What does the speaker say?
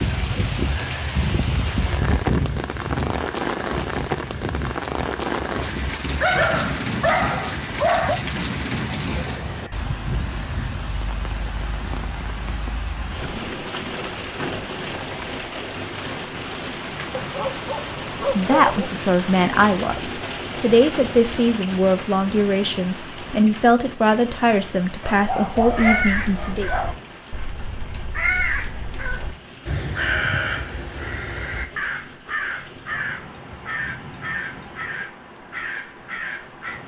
That was the sort of man I was. The days at this season were of long duration, and he felt it rather tiresome to pass a whole evening in sedate.